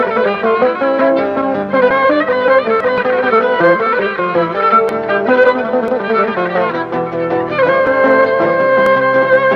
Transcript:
(no speech)